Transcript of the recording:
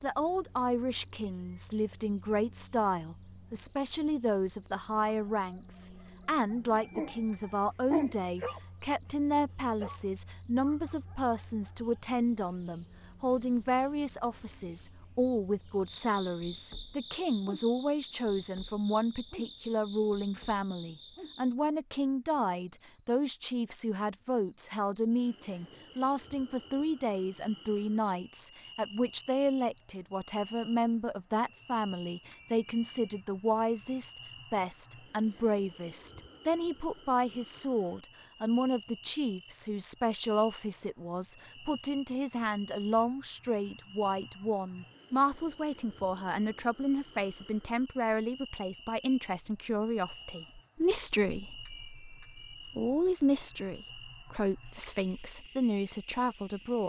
The old Irish kings lived in great style, especially those of the higher ranks, and, like the kings of our own day, kept in their palaces numbers of persons to attend on them, holding various offices, all with good salaries. The king was always chosen from one particular ruling family, and when a king died, those chiefs who had votes held a meeting lasting for 3 days and 3 nights, at which they elected whatever member of that family they considered the wisest, best and bravest. Then he put by his sword, and one of the chiefs, whose special office it was, put into his hand a long, straight, white wand. Martha was waiting for her, and the trouble in her face had been temporarily replaced by interest and curiosity. Mystery. All is mystery, croaked the Sphinx. The news had travelled abroad.